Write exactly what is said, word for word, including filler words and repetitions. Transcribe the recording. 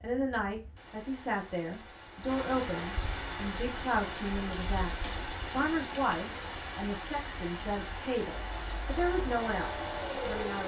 And in the night, as he sat there, the door opened, and Big Klaus came in with his axe, Farmer's wife, and the sexton sat at the table, but there was no one else.